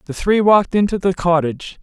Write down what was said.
The three walked into the cottage.